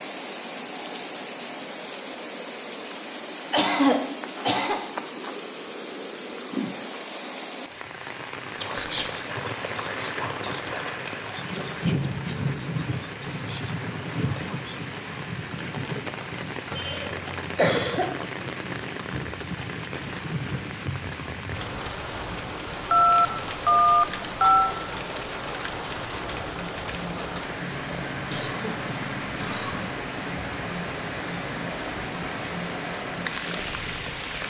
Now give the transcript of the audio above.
(no speech)